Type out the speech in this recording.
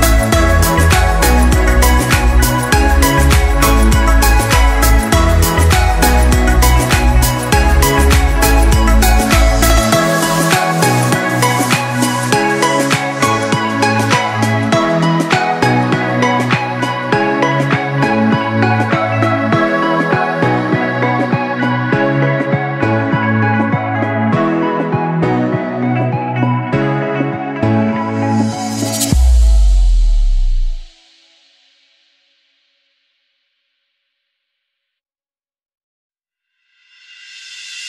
(no speech)